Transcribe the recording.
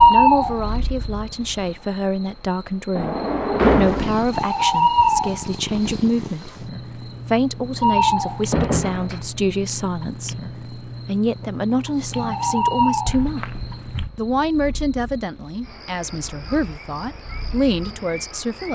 No more variety of light and shade for her in that darkened room, no power of action, scarcely change of movement, faint alternations of whispered sound and studious silence, and yet that monotonous life seemed almost too much. The wine merchant evidently, as Mr. Hervey thought, leaned towards Sir Philip.